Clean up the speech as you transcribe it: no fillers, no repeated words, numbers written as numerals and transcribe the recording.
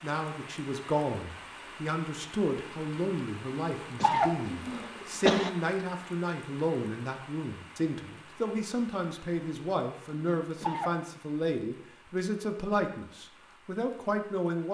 Now that she was gone, he understood how lonely her life must have been, sitting night after night alone in that room. Though he sometimes paid his wife, a nervous and fanciful lady, visits of politeness, without quite knowing